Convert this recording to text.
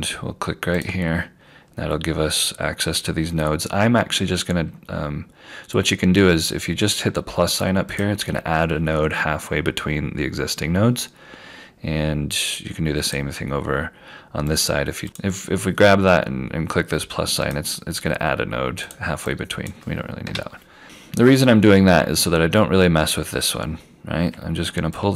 We'll click right here. That'll give us access to these nodes. I'm actually just going to, so what you can do is if you just hit the plus sign up here, it's going to add a node halfway between the existing nodes. And you can do the same thing over on this side. If we grab that and click this plus sign, it's going to add a node halfway between. We don't really need that one. The reason I'm doing that is so that I don't really mess with this one, right? I'm just going to pull